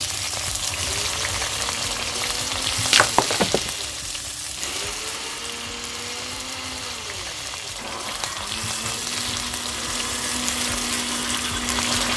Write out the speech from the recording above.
(no speech)